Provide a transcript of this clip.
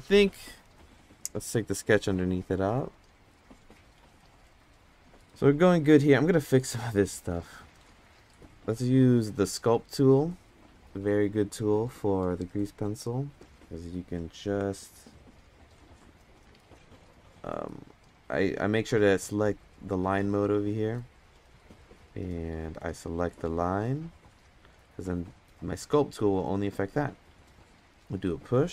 think... Let's take the sketch underneath it out. So we're going good here. I'm going to fix some of this stuff. Let's use the sculpt tool. A very good tool for the grease pencil. Because you can just... I make sure to select the line mode over here. And I select the line. Because then my sculpt tool will only affect that. We'll do a push.